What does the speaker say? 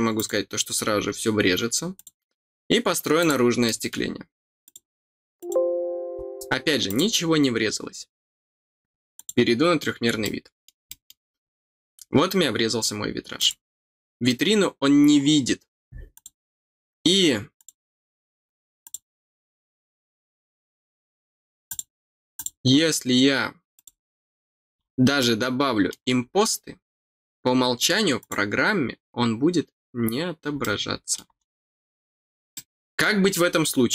Могу сказать то, что сразу же все брежется. И построю наружное остекление. Опять же, ничего не врезалось. Перейду на трехмерный вид. Вот у меня врезался мой витраж. Витрину он не видит. И если я даже добавлю импосты, по умолчанию в программе он будет не отображаться. Как быть в этом случае?